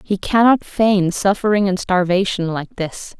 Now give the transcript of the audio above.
He cannot feign suffering and starvation like this.